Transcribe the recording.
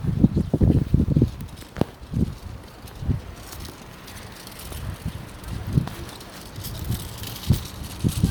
(no speech)